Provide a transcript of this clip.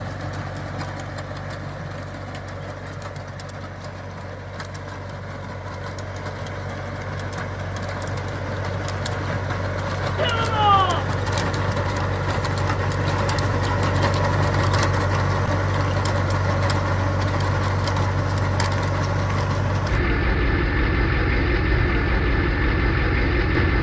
(no speech)